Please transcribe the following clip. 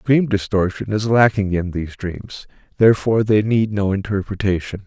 Dream distortion is lacking in these dreams. Therefore, they need no interpretation.